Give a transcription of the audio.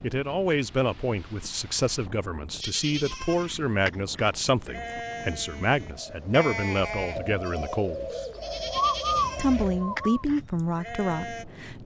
It had always been a point with successive governments to see that poor Sir Magnus got something, and Sir Magnus had never been left altogether in the cold. Tumbling, leaping from rock to rock,